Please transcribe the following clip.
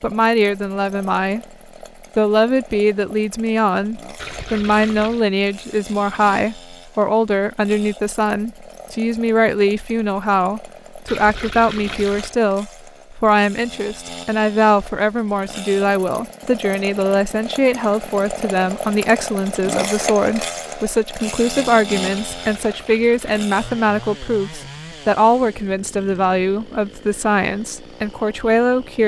but mightier than love am I. Though love it be that leads me on, then mine no lineage is more high, or older underneath the sun. To use me rightly few know how, to act without me fewer still, for I am interest, and I vow forevermore to do thy will. The journey the licentiate held forth to them on the excellences of the sword, with such conclusive arguments, and such figures and mathematical proofs, that all were convinced of the value of the science, and Corchuelo